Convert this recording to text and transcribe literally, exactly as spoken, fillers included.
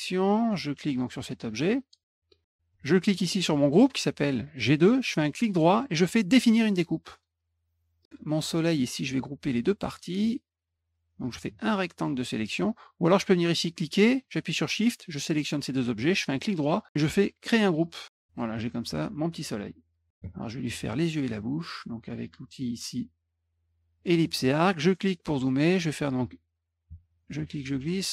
Je clique donc sur cet objet. Je clique ici sur mon groupe qui s'appelle G deux. Je fais un clic droit et je fais définir une découpe. Mon soleil ici, je vais grouper les deux parties. Donc je fais un rectangle de sélection. Ou alors je peux venir ici cliquer, j'appuie sur Shift, je sélectionne ces deux objets, je fais un clic droit et je fais créer un groupe. Voilà, j'ai comme ça mon petit soleil. Alors je vais lui faire les yeux et la bouche, donc avec l'outil ici, ellipse et arc, je clique pour zoomer, je vais faire donc, je clique, je glisse,